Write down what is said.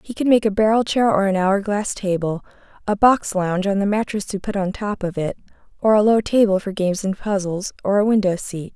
He can make a barrel chair or an hourglass table, a box lounge on the mattress to put on top of it, or a low table for games and puzzles, or a window seat.